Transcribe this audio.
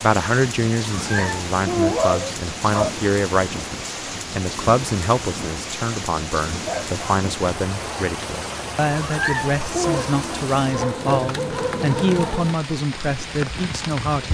About 100 juniors and seniors resigned from their clubs in a final fury of righteousness, and the clubs in helplessness turned upon Byrne their finest weapon, ridicule. Glad that your breath seems not to rise and fall, and here upon my bosom pressed there beats no heart